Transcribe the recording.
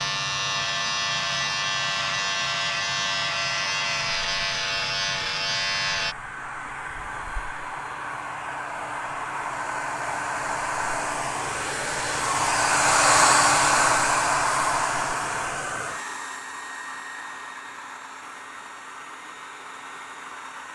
(no speech)